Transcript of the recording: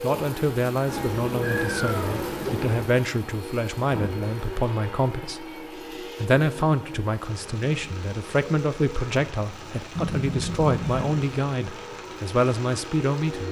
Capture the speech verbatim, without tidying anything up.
Not until their lights were no longer discernible did I venture to flash my little lamp upon my compass, and then I found to my consternation that a fragment of the projectile had utterly destroyed my only guide, as well as my speedometer.